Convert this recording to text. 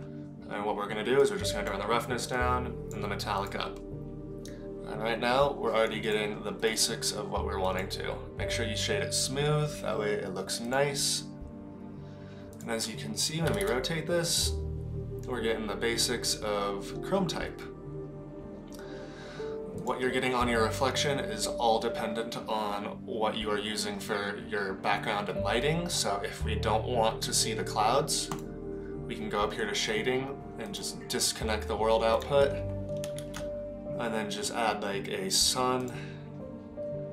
And what we're going to do is we're just going to turn the roughness down and the metallic up. And right now, we're already getting the basics of what we're wanting to. Make sure you shade it smooth, that way it looks nice. And as you can see when we rotate this, we're getting the basics of chrome type. What you're getting on your reflection is all dependent on what you are using for your background and lighting. So if we don't want to see the clouds, we can go up here to shading and just disconnect the world output. And then just add like a sun